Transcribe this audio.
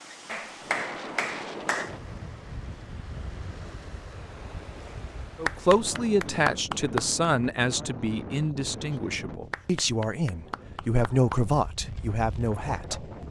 So closely attached to the sun as to be indistinguishable. You are in. You have no cravat. You have no hat.